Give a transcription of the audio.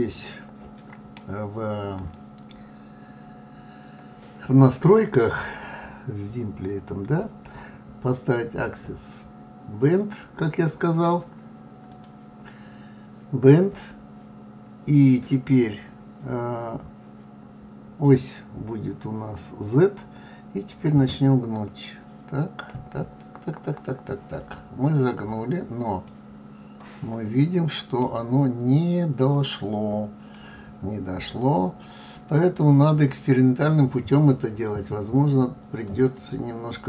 Здесь в настройках в Zimple этом, да, поставить Access Band, как я сказал, Band, и теперь ось будет у нас Z, и теперь начнем гнуть. Так. Мы загнули, но мы видим, что оно не дошло. Поэтому надо экспериментальным путем это делать. Возможно, придется немножко